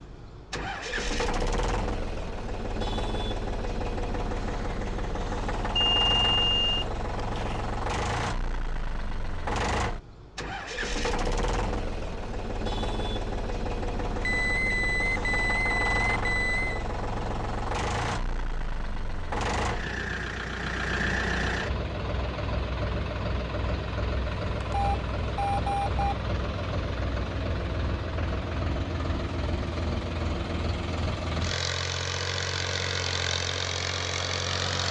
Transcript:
(no speech)